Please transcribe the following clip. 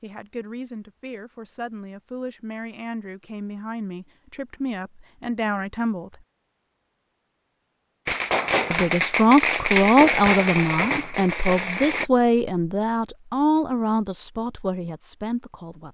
He had good reason to fear, for suddenly a foolish Merry Andrew came behind me, tripped me up, and down I tumbled. The biggest frog crawled out of the mud and poked this way and that all around the spot where he had spent the cold weather.